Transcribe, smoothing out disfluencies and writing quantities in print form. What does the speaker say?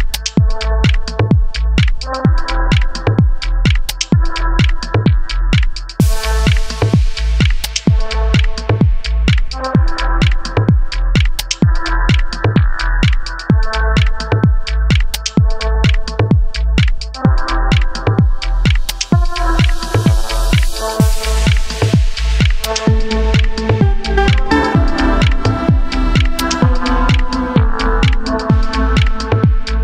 (no speech)